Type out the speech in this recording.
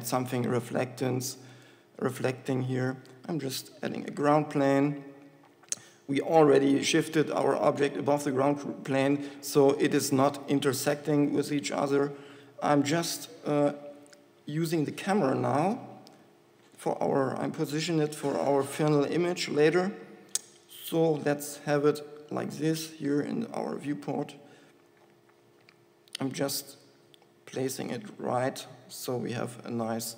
something reflecting here. I'm just adding a ground plane. We already shifted our object above the ground plane, so it is not intersecting with each other. I'm just using the camera now I'm positioning it for our final image later. So let's have it like this here in our viewport. I'm just placing it right so we have a nice